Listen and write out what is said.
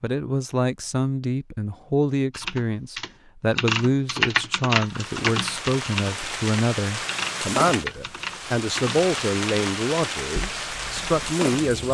but it was like some deep and holy experience that would lose its charm if it were spoken of to another. Commander, and a subaltern named Rogers struck me as